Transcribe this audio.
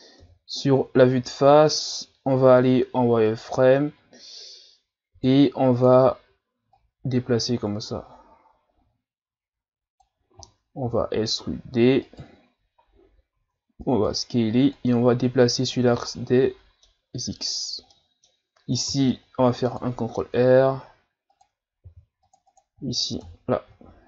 Sur la vue de face, on va aller en wireframe et on va déplacer comme ça. On va extruder, on va scaler et on va déplacer sur l'axe des X. Ici, on va faire un CTRL R. Ici, là.